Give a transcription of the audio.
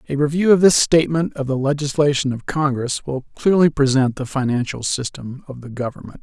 A review of this statement of the legislation of Congress will clearly present the financial system of the government.